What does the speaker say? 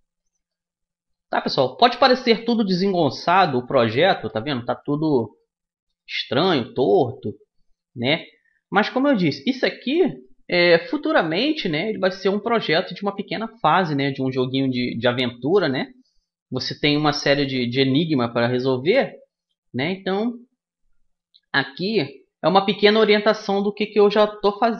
Tá, pessoal? Pode parecer tudo desengonçado o projeto, tá vendo? Tá tudo estranho, torto, né? Mas como eu disse, isso aqui futuramente, né, ele vai ser um projeto de uma pequena fase, né, de um joguinho de aventura, né? Você tem uma série de enigma para resolver, né? Então, aqui é uma pequena orientação do que eu já estou fazendo.